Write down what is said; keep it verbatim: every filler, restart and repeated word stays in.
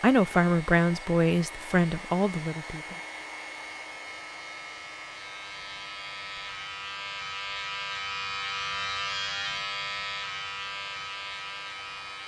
I know Farmer Brown's boy is the friend of all the little people.